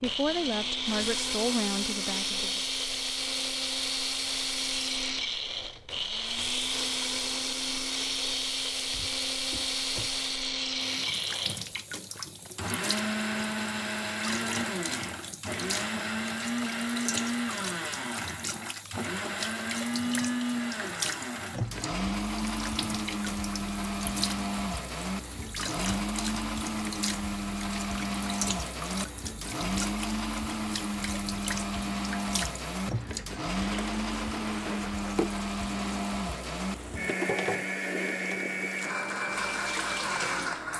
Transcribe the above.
Before they left, Margaret stole round to the back of the boat.